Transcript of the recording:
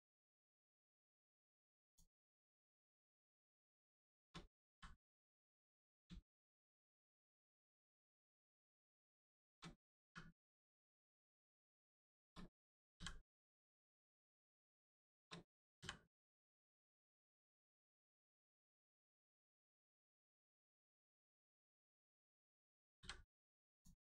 (no speech)